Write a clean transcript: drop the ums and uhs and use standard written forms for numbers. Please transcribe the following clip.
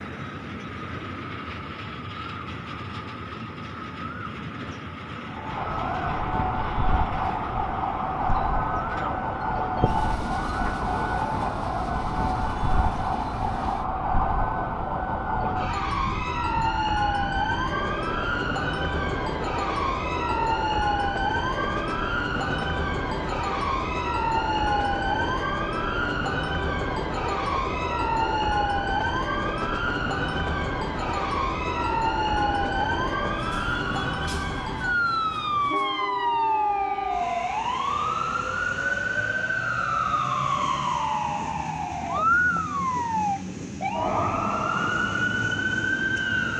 (no speech)